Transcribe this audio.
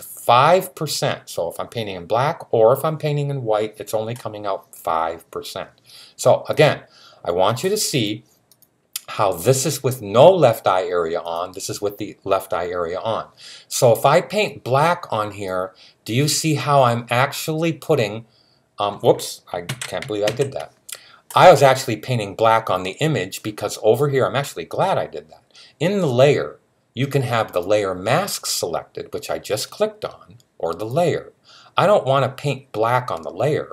5%. So if I'm painting in black or if I'm painting in white, it's only coming out 5%. So again, I want you to see how this is with no left eye area on, this is with the left eye area on. So if I paint black on here, do you see how I'm actually putting, whoops, I can't believe I did that. I was actually painting black on the image because over here, I'm actually glad I did that. In the layer, you can have the layer mask selected, which I just clicked on, or the layer. I don't want to paint black on the layer.